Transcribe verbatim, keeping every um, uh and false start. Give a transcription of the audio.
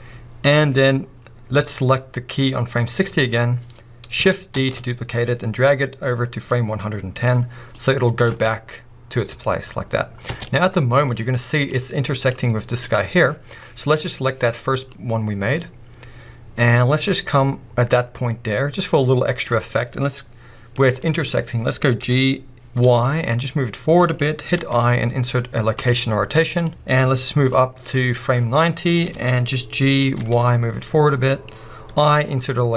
And then let's select the key on frame sixty again, Shift D to duplicate it and drag it over to frame one hundred ten. So it'll go back to its place like that. Now at the moment, you're gonna see it's intersecting with this guy here. So let's just select that first one we made. And let's just come at that point there, just for a little extra effect. And let's, where it's intersecting, let's go G, Y, and just move it forward a bit, hit I and insert a location or rotation. And let's just move up to frame ninety and just G, Y, move it forward a bit. I, insert a